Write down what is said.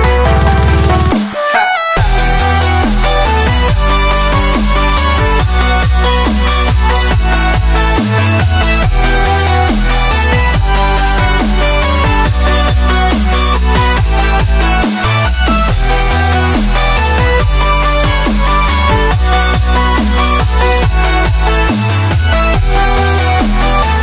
(no speech)